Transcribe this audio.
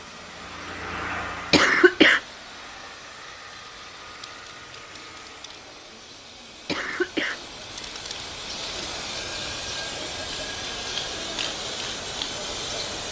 (no speech)